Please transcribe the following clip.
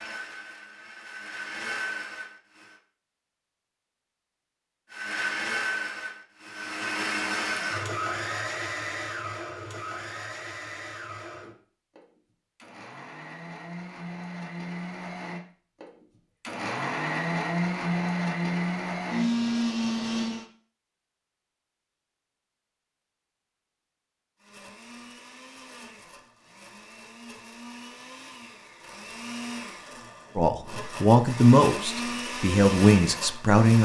Walk at the most, beheld wings sprouting